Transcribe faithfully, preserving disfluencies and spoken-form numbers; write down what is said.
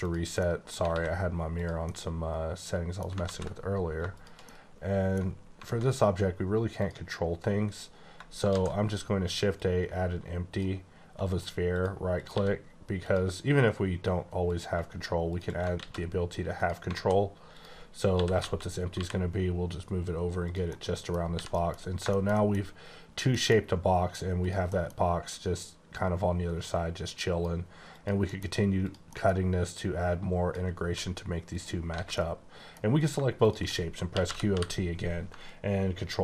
to reset. Sorry, I had my mirror on some uh, settings I was messing with earlier. And for this object, we really can't control things. So I'm just going to shift A, add an empty of a sphere, right click, because even if we don't always have control, we can add the ability to have control. So that's what this empty is going to be. We'll just move it over and get it just around this box. And so now we've two shaped a box, and we have that box just kind of on the other side, just chilling. And we could continue cutting this to add more integration to make these two match up. And we can select both these shapes and press Q O T again and control